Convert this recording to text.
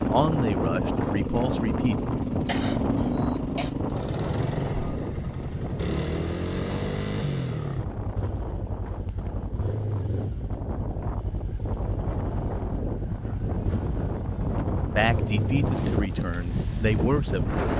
On they rushed, repulse, repeat. Back defeated to return, they were subdued.